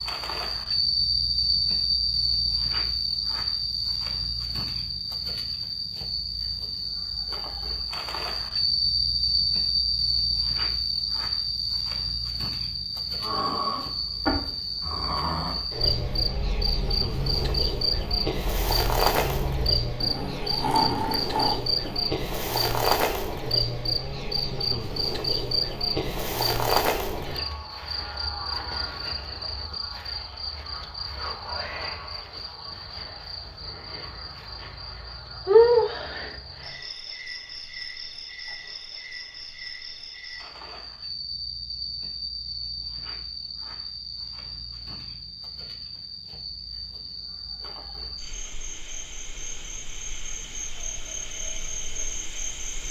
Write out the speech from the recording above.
(no speech)